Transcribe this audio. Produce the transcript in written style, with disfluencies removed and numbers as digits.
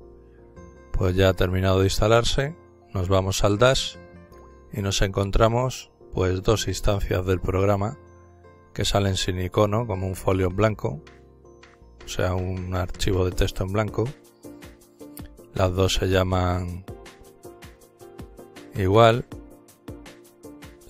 Pues ya ha terminado de instalarse, nos vamos al Dash y nos encontramos pues dos instancias del programa que salen sin icono, como un folio en blanco, o sea, un archivo de texto en blanco. Las dos se llaman igual.